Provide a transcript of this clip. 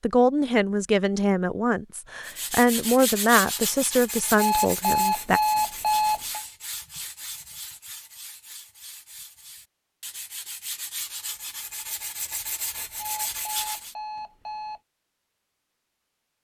The golden hen was given to him at once, and more than that, the sister of the sun told him that